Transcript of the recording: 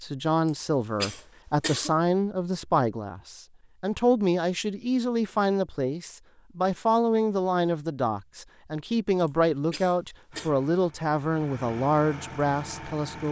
to John Silver at the sign of the Spyglass, and told me I should easily find the place by following the line of the docks and keeping a bright lookout for a little tavern with a large brass telescope